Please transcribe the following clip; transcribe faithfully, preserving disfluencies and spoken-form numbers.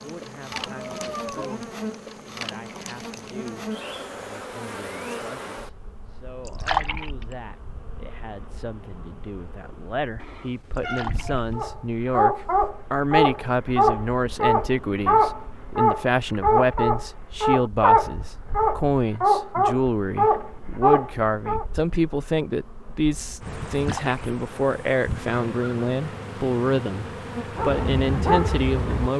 would have time to explain what I have to do with so I knew that it had something to do with that letter he Putnam Sons, New York, are many copies of Norse antiquities in the fashion of weapons, shield bosses, coins, jewelry, wood carving. Some people think that these things happened before Eric found Greenland, full rhythm, but an intensity of emotion